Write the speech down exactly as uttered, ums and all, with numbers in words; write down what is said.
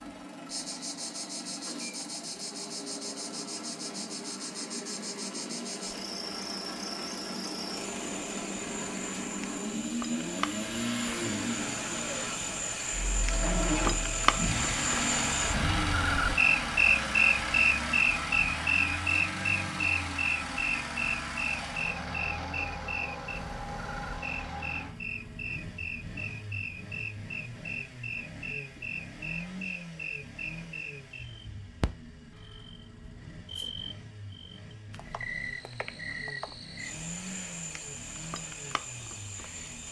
(no speech)